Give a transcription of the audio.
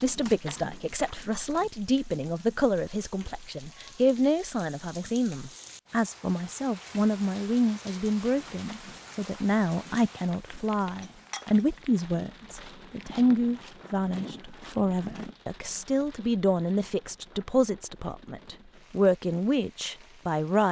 Mr. Bickersdyke, except for a slight deepening of the colour of his complexion, gave no sign of having seen them. As for myself, one of my wings has been broken, so that now I cannot fly. And with these words, the Tengu vanished forever. Work still to be done in the fixed deposits department, work in which, by right,